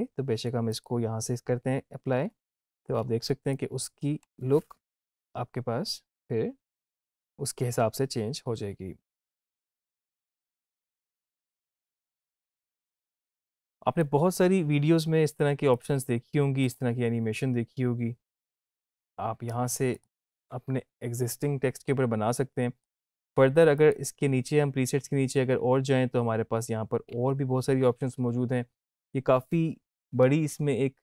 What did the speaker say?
तो बेशक हम इसको यहाँ से करते हैं अप्लाई, तो आप देख सकते हैं कि उसकी लुक आपके पास फिर उसके हिसाब से चेंज हो जाएगी। आपने बहुत सारी वीडियोस में इस तरह के ऑप्शंस देखी होंगी, इस तरह की एनिमेशन देखी होगी। आप यहाँ से अपने एग्जिस्टिंग टेक्स्ट के ऊपर बना सकते हैं। फर्दर अगर इसके नीचे हम प्रीसेट्स के नीचे अगर और जाएं तो हमारे पास यहाँ पर और भी बहुत सारी ऑप्शंस मौजूद हैं। ये काफ़ी बड़ी इसमें एक